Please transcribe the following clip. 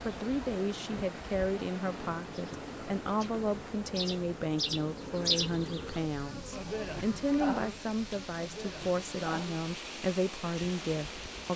For 3 days she had carried in her pocket an envelope containing a banknote for £100, intending by some device to force it on him as a parting gift,